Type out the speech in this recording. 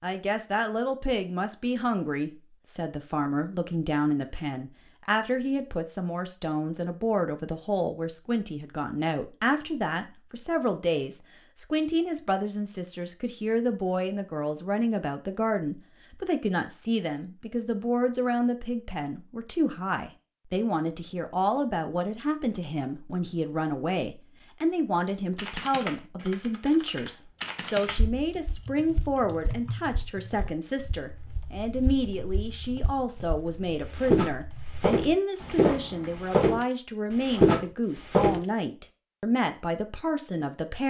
"I guess that little pig must be hungry," said the farmer, looking down in the pen, after he had put some more stones and a board over the hole where Squinty had gotten out. After that, for several days, Squinty and his brothers and sisters could hear the boy and the girls running about the garden, but they could not see them because the boards around the pig pen were too high. They wanted to hear all about what had happened to him when he had run away, and they wanted him to tell them of his adventures. So she made a spring forward and touched her second sister, and immediately she also was made a prisoner, and in this position they were obliged to remain with the goose all night. They were met by the parson of the parish.